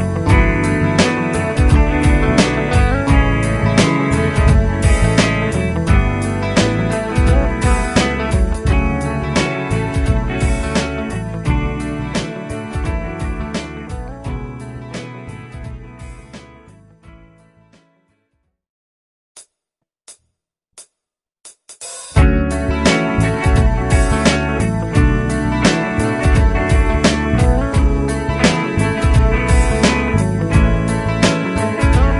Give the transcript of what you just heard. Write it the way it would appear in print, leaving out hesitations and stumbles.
(no speech)